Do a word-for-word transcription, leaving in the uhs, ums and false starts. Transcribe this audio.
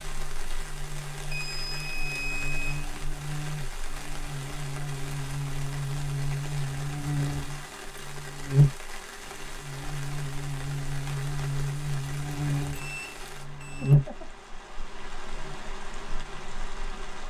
(no speech)